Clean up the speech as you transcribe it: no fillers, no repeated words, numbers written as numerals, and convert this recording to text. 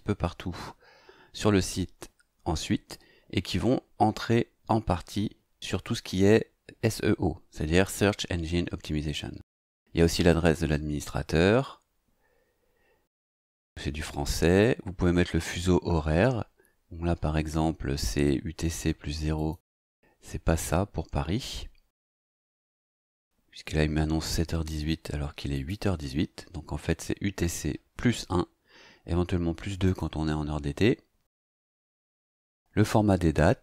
peu partout sur le site ensuite et qui vont entrer en partie sur tout ce qui est SEO, c'est-à-dire Search Engine Optimization. Il y a aussi l'adresse de l'administrateur, c'est du français, vous pouvez mettre le fuseau horaire, donc là par exemple c'est UTC plus 0, c'est pas ça pour Paris, puisque là il m'annonce 7h18 alors qu'il est 8h18, donc en fait c'est UTC plus 1, éventuellement plus 2 quand on est en heure d'été. Le format des dates,